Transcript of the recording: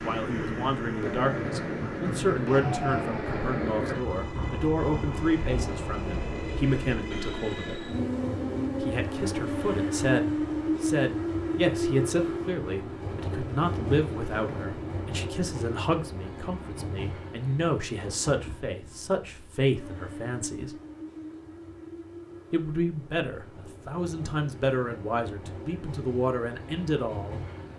While he was wandering in the darkness, uncertain where to turn from Kernberg's door, the door opened 3 paces from him. He mechanically took hold of it. He had kissed her foot and said, yes, he had said it clearly, that he could not live without her. And she kisses and hugs me, comforts me, and you know she has such faith in her fancies. It would be better, 1,000 times better and wiser, to leap into the water and end it all,